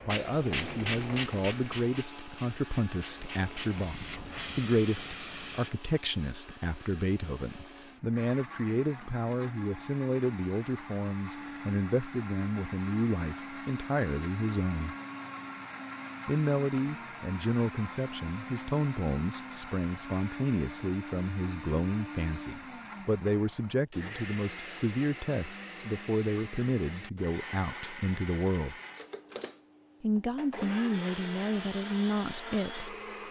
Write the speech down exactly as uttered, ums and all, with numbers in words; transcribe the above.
By others he has been called the greatest contrapuntist after Bach, the greatest architectonist after Beethoven, the man of creative power who assimilated the older forms and invested them with a new life entirely his own. In melody and general conception, his tone poems sprang spontaneously from his glowing fancy, but they were subjected to the most severe tests before they were permitted to go out into the world. In God's name, Lady Mary, that is not it.